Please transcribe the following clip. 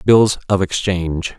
bills of exchange.